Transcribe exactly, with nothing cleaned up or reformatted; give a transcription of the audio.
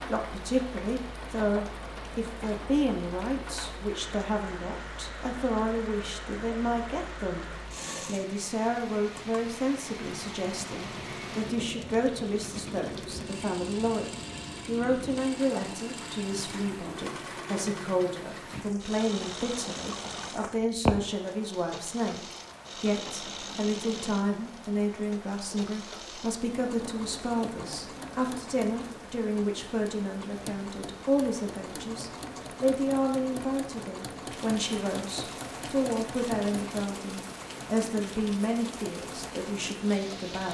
lock the tip in it, so if there be any rights, which they haven't got, I thought I wished that they might get them. Lady Sarah wrote very sensibly, suggesting that you should go to Mister Stokes, the family lawyer. He wrote an angry letter to Miss Fleabody, as he called her, complaining bitterly of the insertion of his wife's name. Yet, a little time, and Adrian Glastonbury must be gathered to his father's. After dinner, during which Ferdinand recounted all his adventures, Lady Arlen invited him, when she rose, to walk with her in the garden, as there had been many fears that he should make the bad